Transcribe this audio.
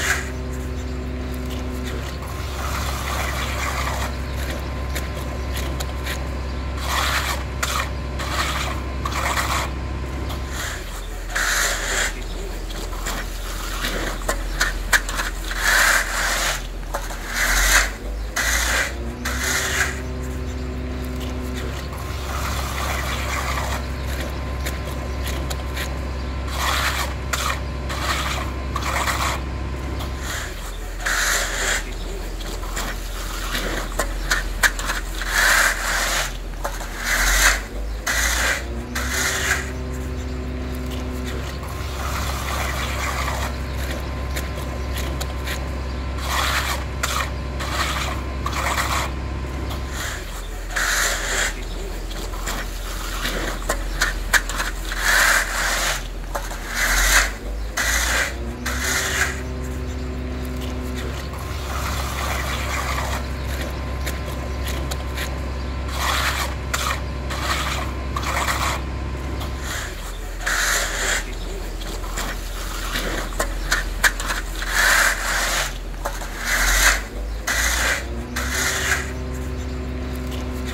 (no speech)